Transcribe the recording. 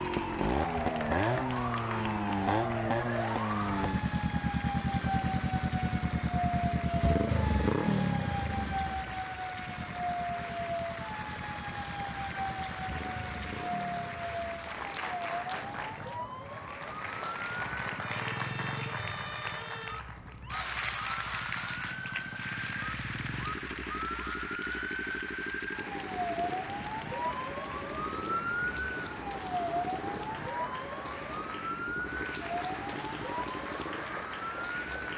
(no speech)